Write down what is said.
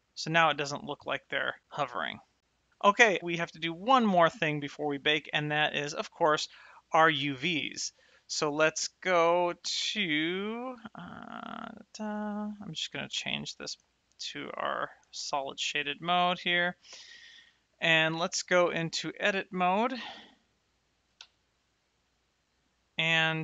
So now it doesn't look like they're hovering. Okay, we have to do one more thing before we bake, and that is, of course, our UVs. So let's go to, I'm just going to change this to our solid shaded mode here. And let's go into edit mode. And